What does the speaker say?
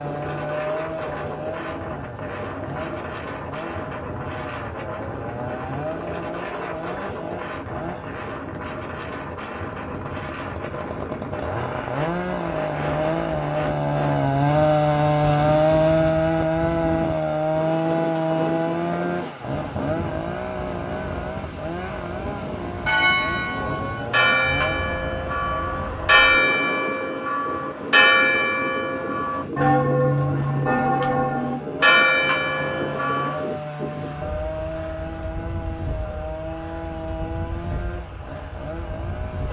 (no speech)